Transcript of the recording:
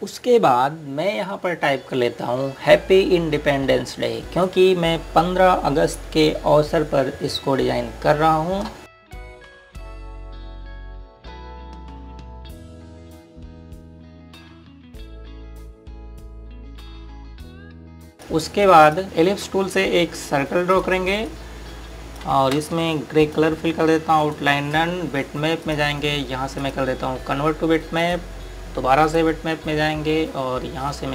उसके बाद मैं यहाँ पर टाइप कर लेता हूँ हैप्पी इंडिपेंडेंस डे, क्योंकि मैं 15 अगस्त के अवसर पर इसको डिज़ाइन कर रहा हूँ। उसके बाद एलिप्स टूल से एक सर्कल ड्रॉ करेंगे और इसमें ग्रे कलर फिल कर देता हूँ आउटलाइन नन। बिटमैप में जाएंगे, यहाँ से मैं कर देता हूँ कन्वर्ट टू बिटमैप। दोबारा से बिटमैप में जाएंगे और यहाँ से